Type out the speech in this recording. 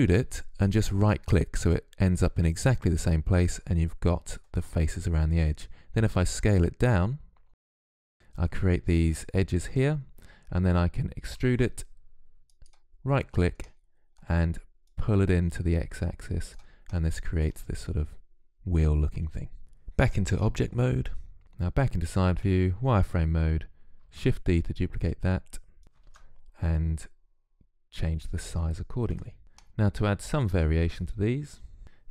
it and just right click so it ends up in exactly the same place and you've got the faces around the edge. Then if I scale it down, I create these edges here and then I can extrude it, right click and pull it into the x-axis, and this creates this sort of wheel looking thing. Back into object mode, now back into side view, wireframe mode, Shift D to duplicate that and change the size accordingly. Now to add some variation to these,